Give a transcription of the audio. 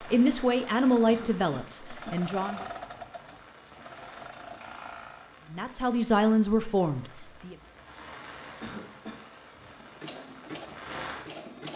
In this way, animal life developed and that's how these islands were formed.